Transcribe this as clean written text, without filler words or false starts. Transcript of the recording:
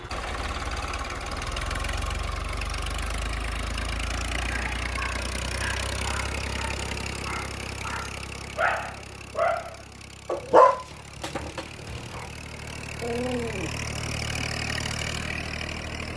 (no speech)